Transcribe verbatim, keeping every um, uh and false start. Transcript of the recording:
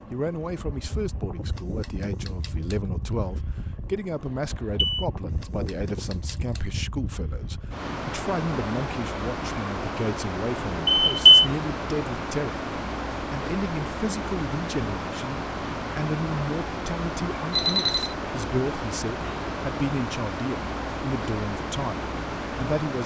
He ran away from his first boarding school at the age of eleven or twelve, getting up a masquerade of goblins by the aid of some scampish schoolfellows, which frightened the monkish watchman at the gates away from their posts nearly dead with terror, and ending in physical regeneration and an immortality on earth. His birth, he said, had been in Chaldea, in the dawn of time, and that he was